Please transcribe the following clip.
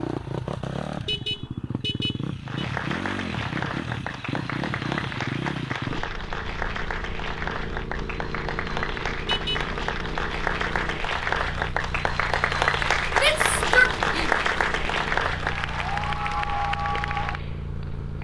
(no speech)